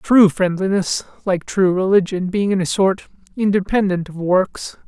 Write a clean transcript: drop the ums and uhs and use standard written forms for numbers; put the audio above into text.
True friendliness, like true religion, being in a sort independent of works,